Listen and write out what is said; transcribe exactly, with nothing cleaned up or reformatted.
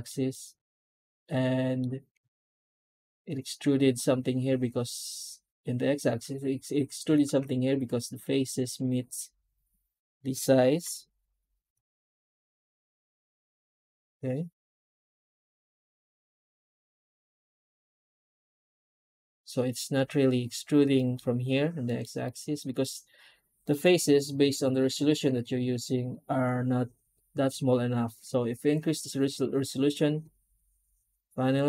axis, and it extruded something here because in the x-axis it extruded something here because the faces meets the size. Okay. So it's not really extruding from here on the x-axis because the faces, based on the resolution that you're using, are not that small enough. So if you increase the resolution, finally